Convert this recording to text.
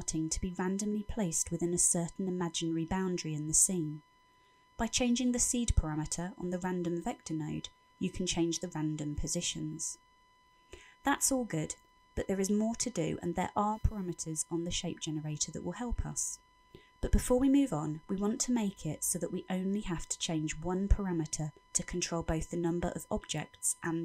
to be randomly placed within a certain imaginary boundary in the scene. By changing the seed parameter on the random vector node, you can change the random positions. That's all good, but there is more to do, and there are parameters on the shape generator that will help us. But before we move on, we want to make it so that we only have to change one parameter to control both the number of objects and